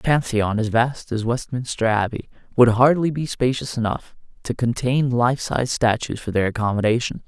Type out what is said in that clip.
Pantheon, as vast as Westminster Abbey, would hardly be spacious enough to contain life-size statues for their accommodation.